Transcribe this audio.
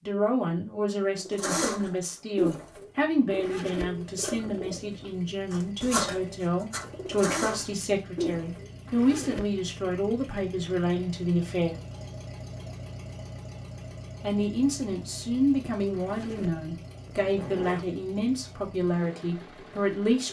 De Rohan was arrested and put in the Bastille, having barely been able to send a message in German to his hotel to a trusty secretary, who instantly destroyed all the papers relating to the affair. And the incident, soon becoming widely known, gave the latter immense popularity for at least